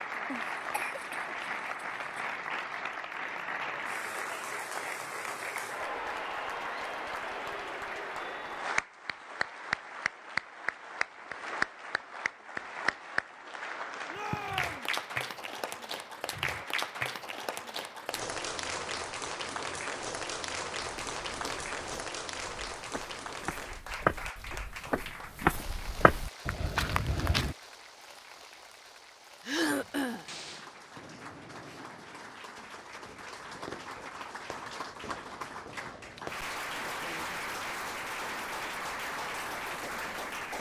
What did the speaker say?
(no speech)